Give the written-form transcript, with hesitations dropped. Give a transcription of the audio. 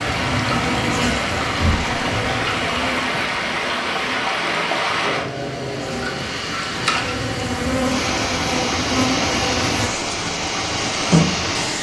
(no speech)